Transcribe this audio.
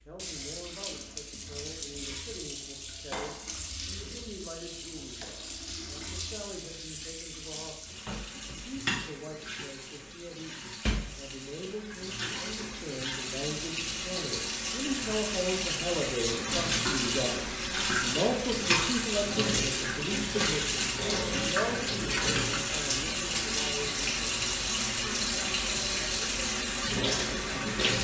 Tell me more about it, said the colonel. We were sitting with Mrs. Kelly in the dimly lighted jewelry shop, after Sally had been taken to the hospital. Jesus, the wife said that she had enabled him to understand the language of Canada. Even telephones to Halliday at the prosecutor's office, and also to the chief electrician at the police signal station. Charles Peters had been found living with the wires in the